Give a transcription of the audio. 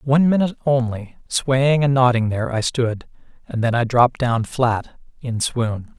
1 minute only, swaying and nodding there I stood, and then I dropped down flat, in swoon.